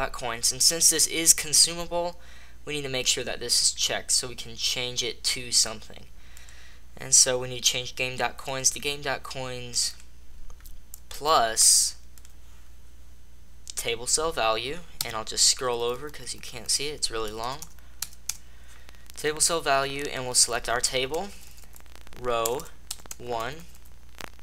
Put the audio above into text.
coins, and since this is consumable, we need to make sure that this is checked so we can change it to something. And so we need to change game.coins to game.coins plus table cell value, and I'll just scroll over because you can't see it, it's really long. Table cell value, and we'll select our table, row 1,